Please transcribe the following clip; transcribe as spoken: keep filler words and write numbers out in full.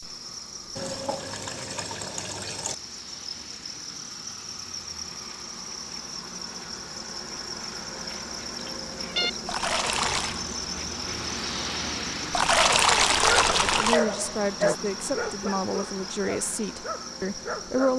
Described as the accepted model of a luxurious seat. There were